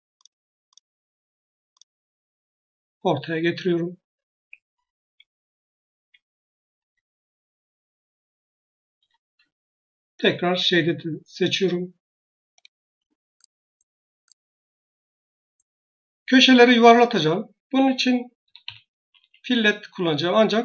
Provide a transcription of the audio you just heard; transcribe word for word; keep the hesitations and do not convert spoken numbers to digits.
ortaya getiriyorum. Tekrar Shaded'i seçiyorum. Köşeleri yuvarlatacağım. Bunun için fillet kullanacağım. Ancak